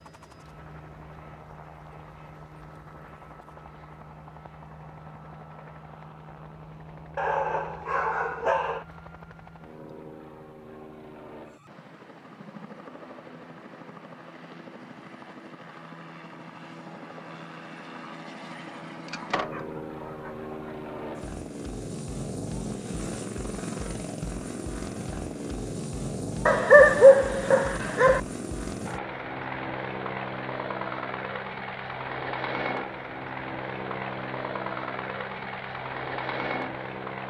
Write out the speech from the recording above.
(no speech)